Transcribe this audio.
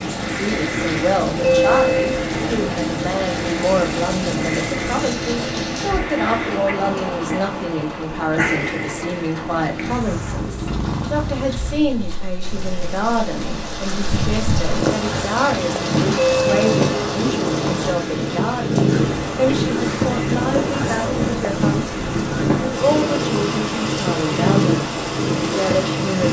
He is so well that Charlie, who had demanded more of London than it had promised him, thought that after all London was nothing in comparison to the seeming quiet provinces. The doctor had seen Hypatia in the garden, and he suggested that if Darius could be persuaded to interest himself in gardens, then she would court lively battles of repartee with all the children from Tower Valley, instead of humorous